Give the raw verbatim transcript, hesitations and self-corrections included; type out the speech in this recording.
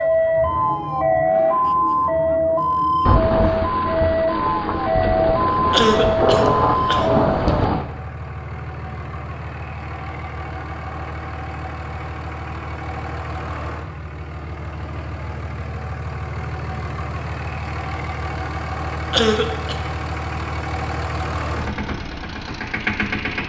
(no speech)